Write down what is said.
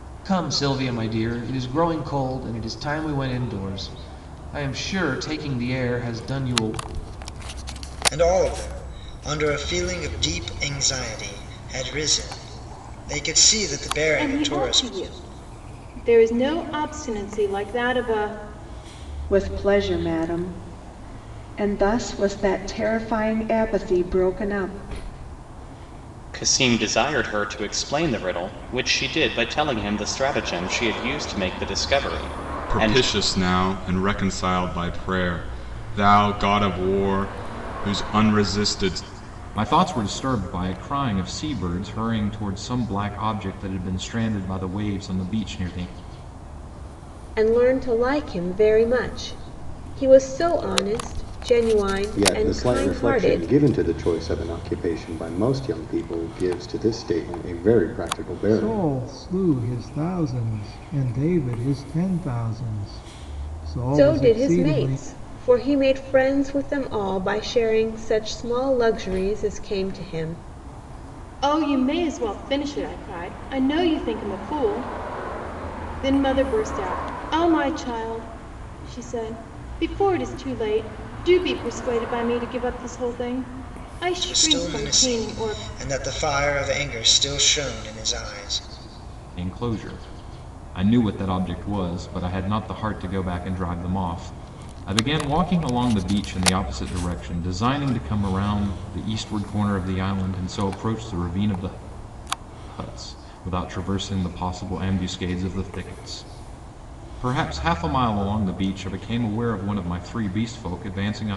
Come, Sylvia, my dear, it is growing cold, and it is time we went indoors. I am sure taking the air has done you a... And all of them, under a feeling of deep anxiety, had risen. They could see that the bearing of Taurus... And he ought to you. There is no obstinacy like that of a... With pleasure, madam. And thus was that terrifying apathy broken up. Cassim desired her to explain the riddle, which she did by telling him the stratagem she had used to make the discovery. Propitious now, and reconciled by prayer, thou god of war, whose unresisted... My thoughts were disturbed by a crying of seabirds hurrying towards some black object that had been stranded by the waves on the beach near me. And learned to like him very much. He was so honest, genuine, yet and the slight reflection given to the choice of an occupation by most young people gives to this statement a very practical bearing. Saul slew his thousands, and David his 10,000s. So did his mates, for he made friends with them all by sharing such small luxuries as came to him. Oh, you may as well finish it, I cried. I know you think I'm a fool. Then Mother burst out. Oh, my child, she said, before it is too late, do be persuaded by me to give up this whole thing. I shrink from painting or... And that the fire of anger still shone in his eyes. Enclosure. I knew what that object was, but I had not the heart to go back and drive them off. I began walking along the beach in the opposite direction, designing to come around the eastward corner of the island and so approach the ravine of the huts, without traversing the possible ambuscades of the thickets. Perhaps half a mile along the beach, I became aware of one of my 3 beast folk advancing up